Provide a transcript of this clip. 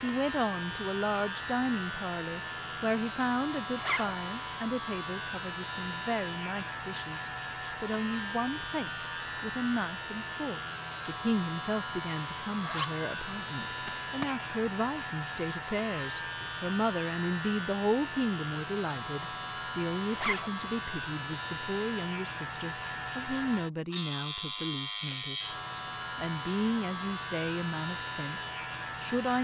He went on to a large dining parlour, where he found a good fire and a table covered with some very nice dishes, but only one plate with a knife and fork. The King himself began to come to her apartment and ask her advice in state affairs. Her mother, and indeed the whole kingdom, were delighted. The only person to be pitied was the poor younger sister, of whom nobody now took the least notice. "And being, as you say, a man of sense, should I